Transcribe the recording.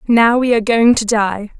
Now we are going to die.